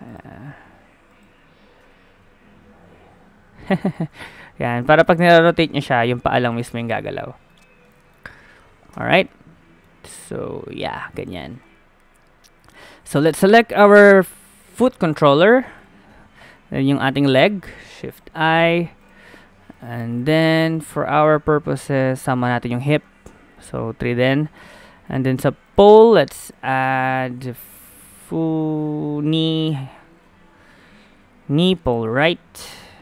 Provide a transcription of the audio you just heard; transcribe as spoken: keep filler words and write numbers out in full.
Yan, para pag nire-rotate nyo siya, yung paa lang mismo yung gagalaw. Alright. So, yeah, ganyan. So, let's select our foot controller. Yung ating leg. Shift I. And then, for our purposes, sama natin yung hip. So, three din. And then, sa pole, let's add full knee. Knee pole right.